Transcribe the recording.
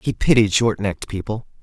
He pitied short-necked people.